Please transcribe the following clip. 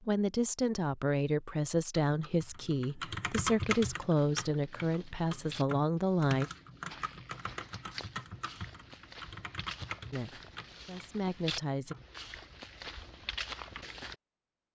When the distant operator presses down his key, the circuit is closed and a current passes along the line. Press magnetizing.